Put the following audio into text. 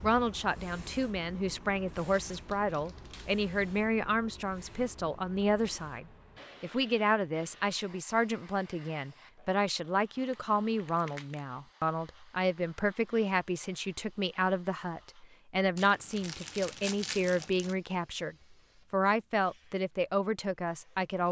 Ronald shot down 2 men who sprang at the horse's bridle, and he heard Mary Armstrong's pistol on the other side. "If we get out of this, I shall be Sergeant Blunt again, but I should like you to call me Ronald now. Ronald, I have been perfectly happy since you took me out of the hut, and have not seemed to feel any fear of being recaptured, for I felt that if they overtook us I could always